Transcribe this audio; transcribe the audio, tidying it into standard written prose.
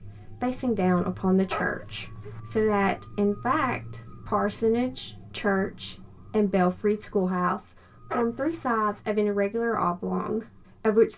facing down upon the church, so that, in fact, parsonage, church, and Belfried Schoolhouse formed 3 sides of an irregular oblong, of which